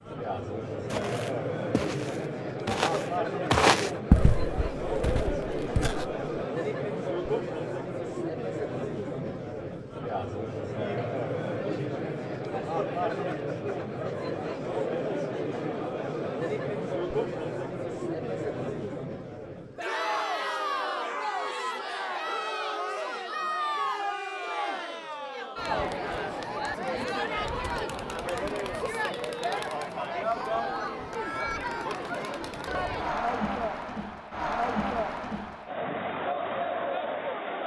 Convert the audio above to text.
(no speech)